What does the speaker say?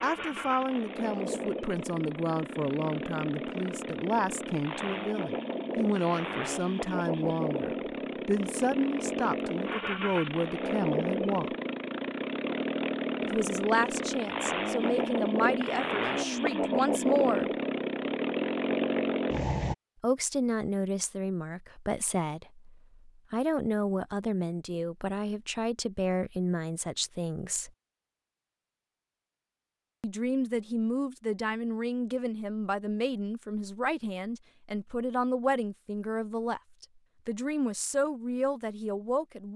After following the camel's footprints on the ground for a long time, the police at last came to a village. He went on for some time longer, then suddenly stopped to look at the road where the camel had walked. It was his last chance, so making a mighty effort, he shrieked once more. Oakes did not notice the remark, but said, "I don't know what other men do, but I have tried to bear in mind such things." He dreamed that he moved the diamond ring given him by the maiden from his right hand and put it on the wedding finger of the left. The dream was so real that he awoke at